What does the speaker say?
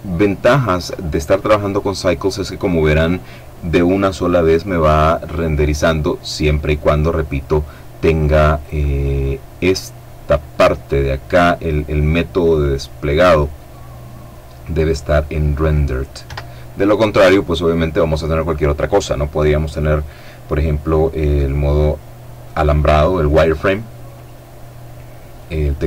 Ventajas de estar trabajando con Cycles es que, como verán, de una sola vez me va renderizando, siempre y cuando, repito, tenga esta parte de acá, el método de desplegado debe estar en rendered. De lo contrario, pues obviamente vamos a tener cualquier otra cosa, ¿no? Podríamos tener, por ejemplo, el modo alambrado, el wireframe, el